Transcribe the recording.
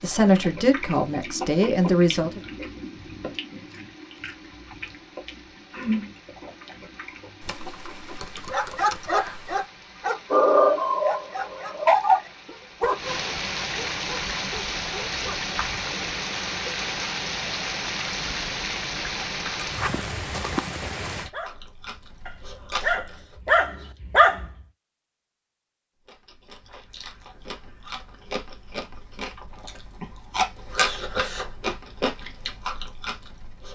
The Senator did call next day, and the result